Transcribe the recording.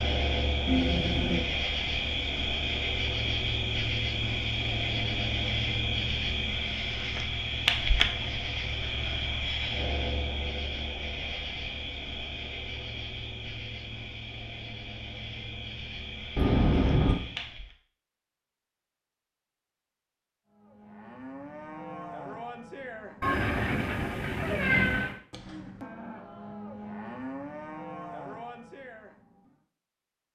Here.